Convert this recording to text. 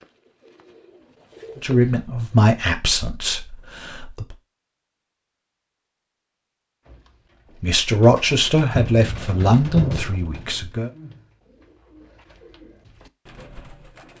During of my absence, Mr. Rochester had left for London 3 weeks ago.